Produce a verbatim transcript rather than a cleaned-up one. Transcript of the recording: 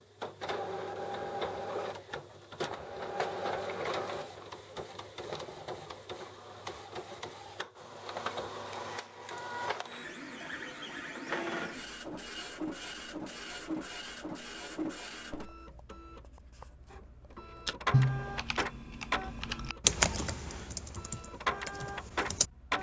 (no speech)